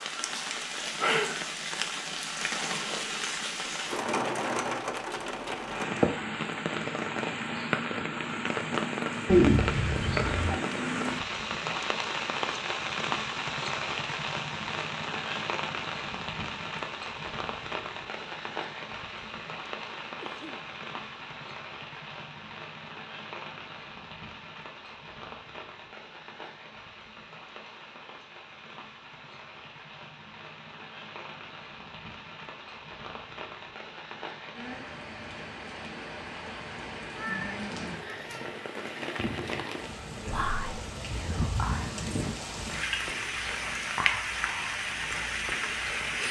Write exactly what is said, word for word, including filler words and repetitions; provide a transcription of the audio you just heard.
(no speech)